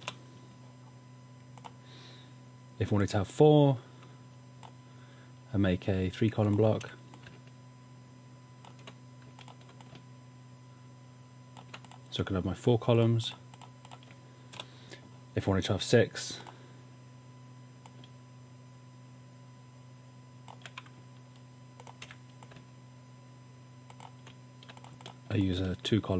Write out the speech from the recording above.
If I wanted to have 4, I make a 3-column block. So I can have my 4 columns. If I wanted to have 6, I use a 2-column